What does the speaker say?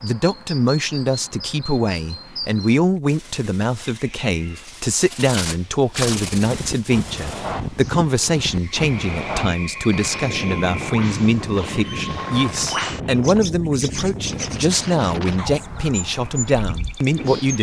The doctor motioned us to keep away, and we all went to the mouth of the cave to sit down and talk over the night's adventure, the conversation changing at times to a discussion of our friend's mental affection. Yes, and one of them was approaching just now when Jack Penny shot him down. Meant what you did.